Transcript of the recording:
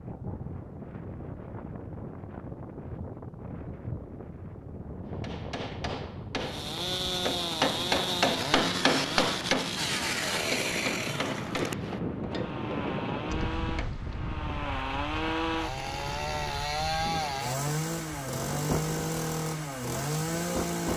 (no speech)